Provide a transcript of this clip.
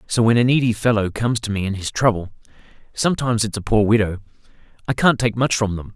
So when a needy fellow comes to me in his trouble, sometimes it's a poor widow, I can't take much from them.